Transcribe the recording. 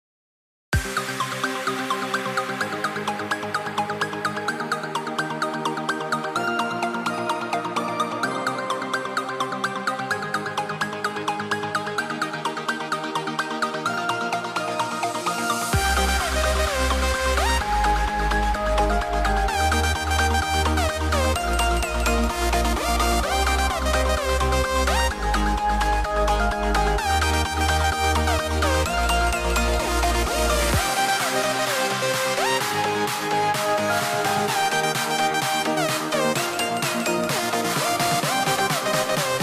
(no speech)